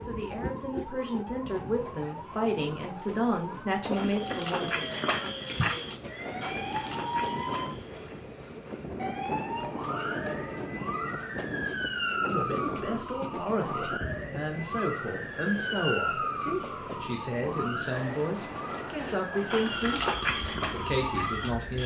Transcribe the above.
So the Arabs and the Persians entered with them, fighting, and Sidon, snatching a mace from one of the I'm a very best authority, and so forth, and so on. Tick, she said in the same voice. Get up this instant. But Katy did not hear